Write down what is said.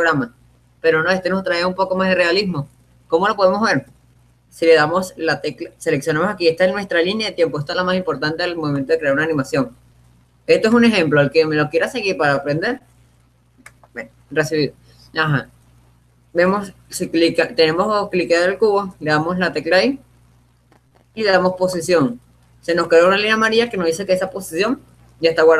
programa. Pero no, este nos trae un poco más de realismo. ¿Cómo lo podemos ver? Si le damos la tecla, seleccionamos aquí, esta es nuestra línea de tiempo, esta es la más importante al momento de crear una animación. Esto es un ejemplo, al que me lo quiera seguir para aprender. Bueno, recibido. Ajá. Vemos, si tenemos cliqueado el cubo, le damos la tecla ahí y le damos posición. Se nos crea una línea amarilla que nos dice que esa posición ya está guardada.